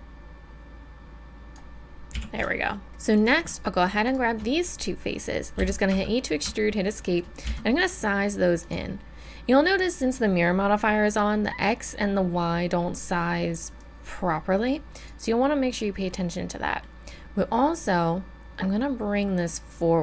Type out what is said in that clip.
There we go. So next, I'll go ahead and grab these two faces. We're just going to hit E to extrude, hit escape, and I'm going to size those in. You'll notice since the mirror modifier is on, the X and the Y don't size properly. So you'll want to make sure you pay attention to that. But also, I'm going to bring this forward.